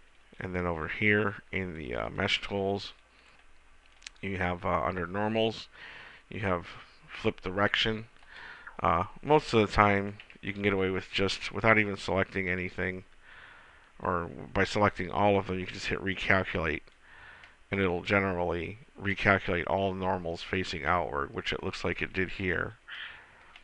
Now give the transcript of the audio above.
And then over here in the mesh tools, you have under normals, you have flip direction. Most of the time you can get away with just without even selecting anything, or by selecting all of them, you can just hit recalculate, and it'll generally recalculate all normals facing outward, which it looks like it did here.